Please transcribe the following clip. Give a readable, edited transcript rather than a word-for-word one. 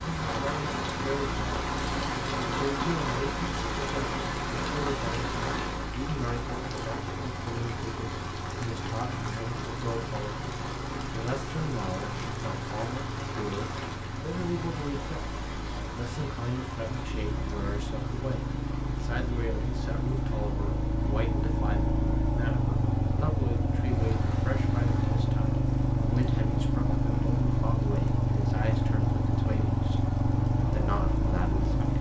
Even rifles are often fully equipped and the shot tends to flow colorful. Western knowledge of armor, tools, or the legal blueprint lets them find the threatened shape and lure ourselves away. Beside the railings sat Ruth Tolliver, white and defiant, Madifer, lovely tree weight refreshed by the coolest tide. The wind having sprung up an oily fog wave, and his eyes turned with its waves. The knot of Aladdin's